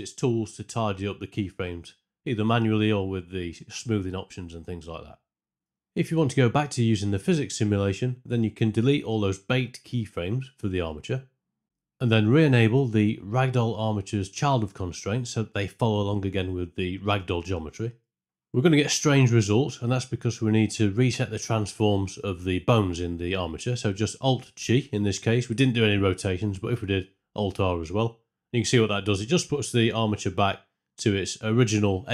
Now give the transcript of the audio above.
its tools to tidy up the keyframes, either manually or with the smoothing options and things like that. If you want to go back to using the physics simulation, then you can delete all those baked keyframes for the armature, and then re-enable the Ragdoll Armature's child of constraints so that they follow along again with the Ragdoll geometry. We're going to get strange results, and that's because we need to reset the transforms of the bones in the armature. So just Alt-G in this case. We didn't do any rotations, but if we did, Alt-R as well. You can see what that does. It just puts the armature back to its original